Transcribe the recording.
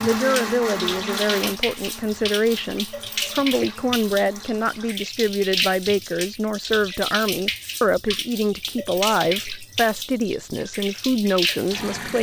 The durability is a very important consideration. Crumbly cornbread cannot be distributed by bakers nor served to army. Europe is eating to keep alive. Fastidiousness in food notions must play